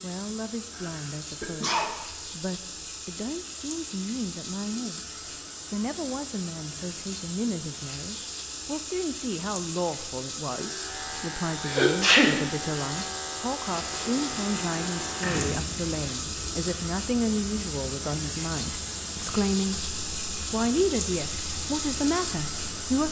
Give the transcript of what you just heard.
Well, love is blind, I suppose. But it does seem to me that my head. There never was a man so taken in at his marriage. We'll soon see how lawful it was, replied the woman with a bitter laugh. Holcroft soon came driving slowly up the lane, as if nothing unusual was on his mind, exclaiming, "Why, Lida, dear, what is the matter? You are